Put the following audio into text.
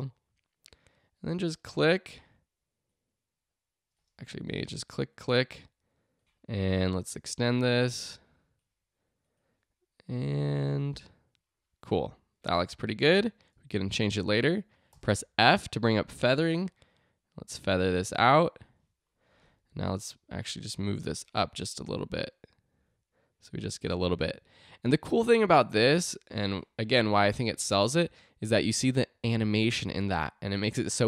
And then just click. Actually, maybe just click. And let's extend this. And cool. That looks pretty good. We can change it later. Press F to bring up feathering. Let's feather this out. Now let's actually just move this up just a little bit. So we just get a little bit. And the cool thing about this, and again, why I think it sells it, is that you see the animation in that, and it makes it so